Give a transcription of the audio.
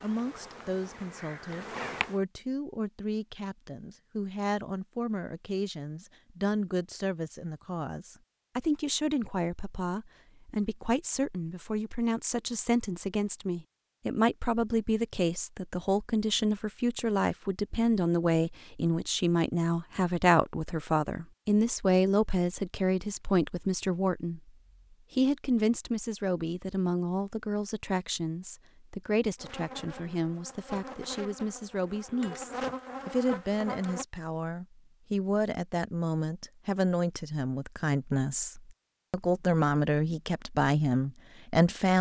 Amongst those consulted were 2 or 3 captains who had on former occasions done good service in the cause. "I think you should inquire, Papa, and be quite certain before you pronounce such a sentence against me. It might probably be the case that the whole condition of her future life would depend on the way in which she might now have it out with her father." In this way Lopez had carried his point with Mr. Wharton. He had convinced Mrs. Roby that among all the girl's attractions, the greatest attraction for him was the fact that she was Mrs. Roby's niece. If it had been in his power, he would at that moment have anointed him with kindness. A gold thermometer he kept by him, and found